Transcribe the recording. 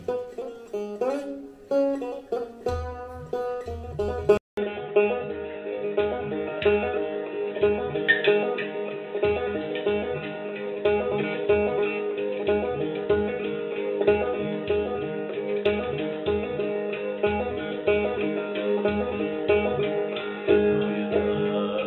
(no speech)